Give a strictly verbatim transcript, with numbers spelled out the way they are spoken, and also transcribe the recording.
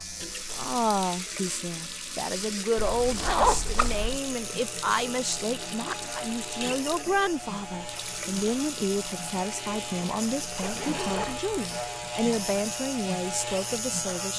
Ah, he said, that is a good old Dustin name, and if I mistake not, I used to know your grandfather. And then when Edith had satisfied him on this point, he turned to Julia, and in a bantering way spoke of the service